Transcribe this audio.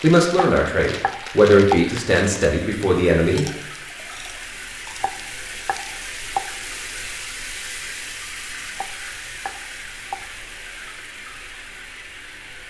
We must learn our trade, whether it be to stand steady before the enemy,